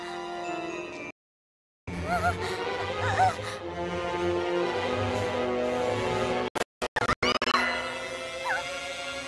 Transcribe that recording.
(no speech)